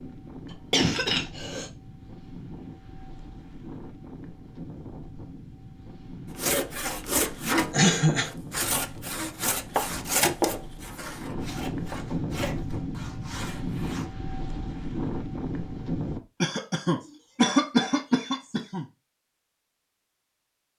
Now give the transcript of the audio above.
(no speech)